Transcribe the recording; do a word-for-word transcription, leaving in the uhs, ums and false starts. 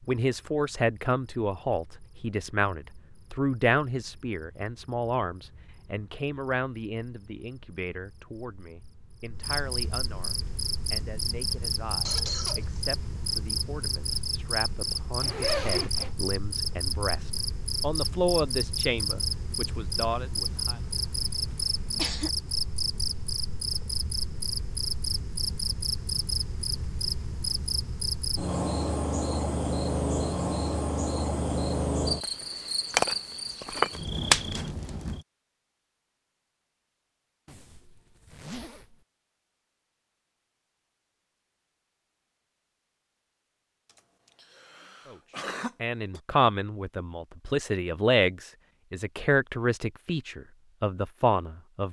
When his force had come to a halt, he dismounted, threw down his spear and small arms, and came around the end of the incubator toward me, entirely unarmed, and as naked as I, except for the ornaments strapped upon his head, limbs, and breast. On the floor of this chamber, which was dotted with high... and in common with a multiplicity of legs, is a characteristic feature of the fauna of